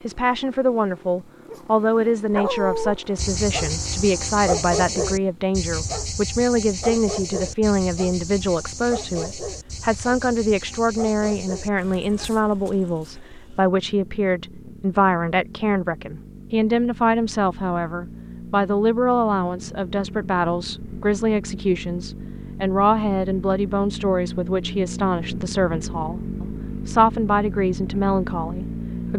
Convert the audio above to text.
His passion for the wonderful, although it is the nature of such disposition to be excited by that degree of danger which merely gives dignity to the feeling of the individual exposed to it, had sunk under the extraordinary and apparently insurmountable evils by which he appeared environed at Cairnvreckan. He indemnified himself, however, by the liberal allowance of desperate battles, grisly executions, and raw head and bloody bone stories with which he astonished the servants' hall, softened by degrees into melancholy, a